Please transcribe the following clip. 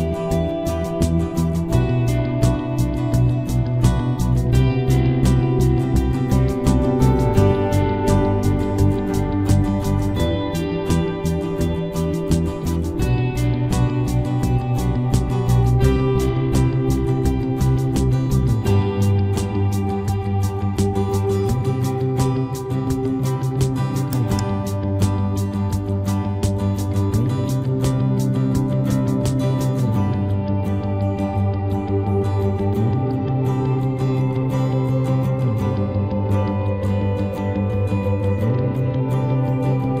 (no speech)